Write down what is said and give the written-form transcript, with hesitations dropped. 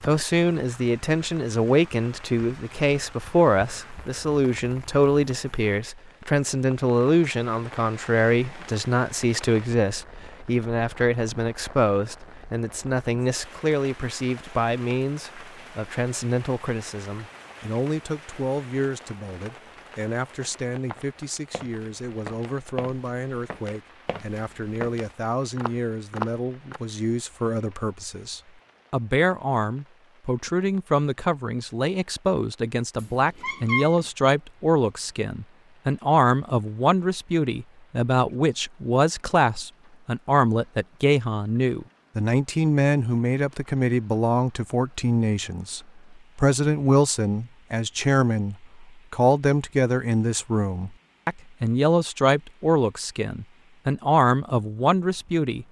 So soon as the attention is awakened to the case before us, this illusion totally disappears. Transcendental illusion, on the contrary, does not cease to exist, even after it has been exposed, and its nothingness clearly perceived by means of transcendental criticism. It only took 12 years to build it, and after standing 56 years it was overthrown by an earthquake, and after nearly 1,000 years the metal was used for other purposes. A bare arm, protruding from the coverings, lay exposed against a black and yellow-striped Orluk skin, an arm of wondrous beauty, about which was clasped an armlet that Gehan knew. The 19 men who made up the committee belonged to 14 nations. President Wilson, as chairman, called them together in this room. Black and yellow-striped Orluk skin, an arm of wondrous beauty,